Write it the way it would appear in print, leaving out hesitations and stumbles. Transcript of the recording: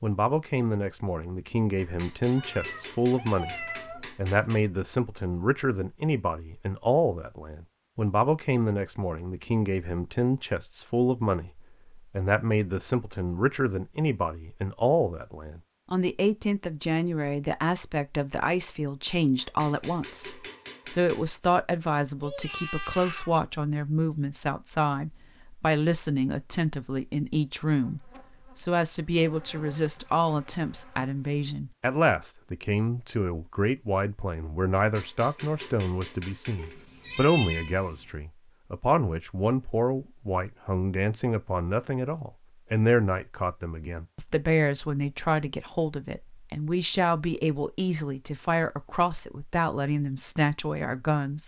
When Babo came the next morning, the king gave him 10 chests full of money, and that made the simpleton richer than anybody in all that land. When Babo came the next morning, the king gave him 10 chests full of money, and that made the simpleton richer than anybody in all that land. On the 18th of January, the aspect of the ice field changed all at once, so it was thought advisable to keep a close watch on their movements outside by listening attentively in each room, so as to be able to resist all attempts at invasion. At last they came to a great wide plain where neither stock nor stone was to be seen, but only a gallows tree, upon which one poor wight hung dancing upon nothing at all. And their night caught them again. The bears when they try to get hold of it, and we shall be able easily to fire across it without letting them snatch away our guns.